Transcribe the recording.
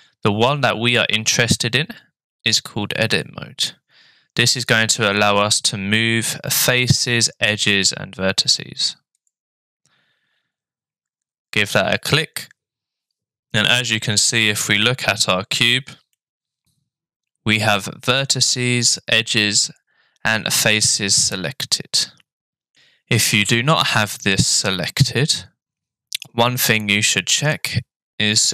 The one that we are interested in is called Edit Mode. This is going to allow us to move faces, edges, and vertices. Give that a click. And as you can see, if we look at our cube, we have vertices, edges, and faces selected. If you do not have this selected, one thing you should check is